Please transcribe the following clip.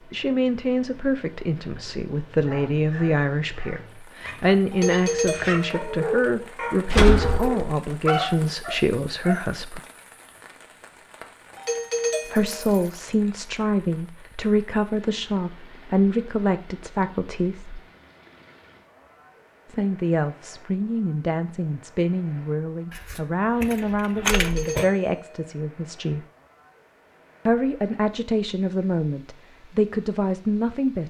She maintains a perfect intimacy with the lady of the Irish peer, and in acts of friendship to her, repays all obligations she owes her husband. Her soul seemed striving to recover the shock and recollect its faculties. Sang the elf, springing and dancing and spinning and whirling around and around the room in the very ecstasy of mischief. Hurry and agitation of the moment, they could devise nothing better